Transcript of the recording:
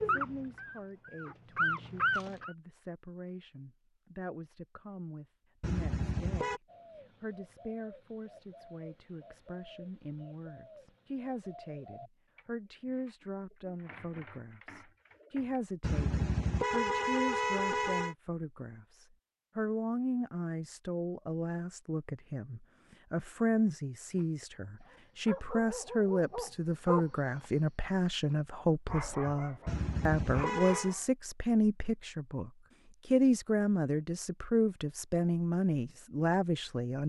Sydney's heart ached when she thought of the separation that was to come with the next day. Her despair forced its way to expression in words. She hesitated. Her tears dropped on the photographs. She hesitated. Her tears dropped on the photographs. Her longing eyes stole a last look at him. A frenzy seized her. She pressed her lips to the photograph in a passion of hopeless love. Wrapper was a 6-penny picture book. Kitty's grandmother disapproved of spending money lavishly on